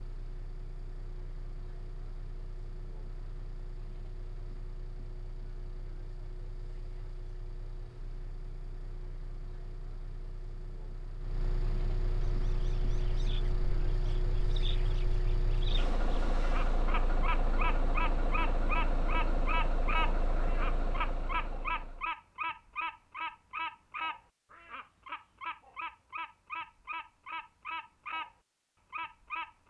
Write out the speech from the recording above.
(no speech)